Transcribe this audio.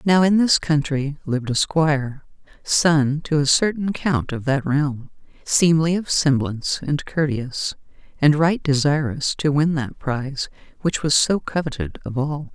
Now in this country lived a squire, son to a certain count of that realm, seemly of semblance and courteous, and right desirous to win that prize which was so coveted of all.